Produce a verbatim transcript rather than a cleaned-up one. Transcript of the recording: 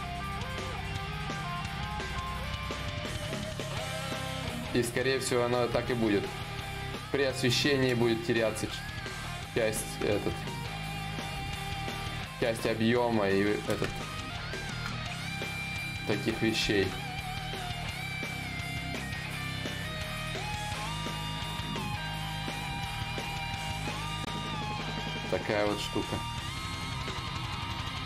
И скорее всего оно так и будет. При освещении будет теряться часть этот часть объема и этот таких вещей. Такая вот штука.